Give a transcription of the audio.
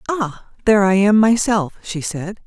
"Ah, there I am myself," she said.